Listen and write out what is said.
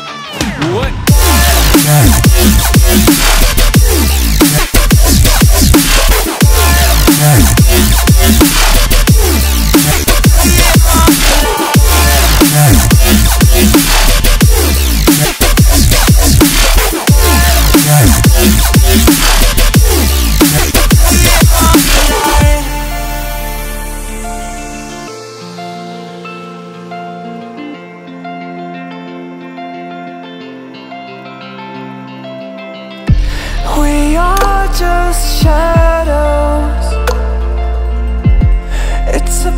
What? We are just shadows. It's a